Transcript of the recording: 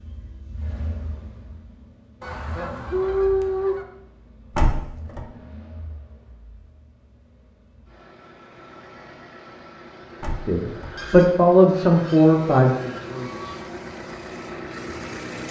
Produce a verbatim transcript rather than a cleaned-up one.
But followed some four or five